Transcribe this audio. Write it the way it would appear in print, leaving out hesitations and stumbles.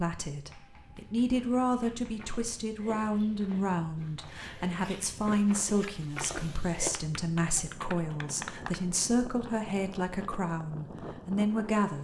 plaited. It needed rather to be twisted round and round, and have its fine silkiness compressed into massive coils that encircled her head like a crown, and then were gathered